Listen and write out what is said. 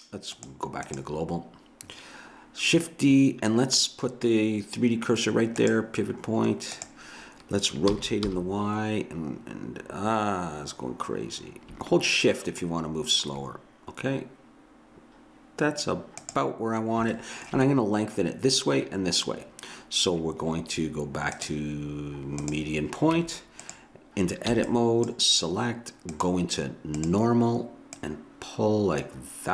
Let's go back into global. Shift D, and let's put the 3D cursor right there, pivot point. Let's rotate in the Y, and it's going crazy. Hold Shift if you want to move slower, okay? That's about where I want it, and I'm going to lengthen it this way and this way. So we're going to go back to median point, into edit mode, select, go into normal, and pull like that.